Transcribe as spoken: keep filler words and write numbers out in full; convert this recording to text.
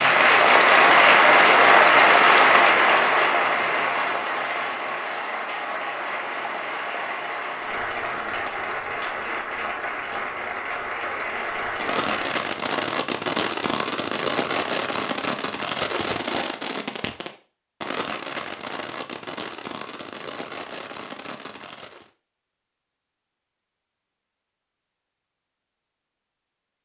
(no speech)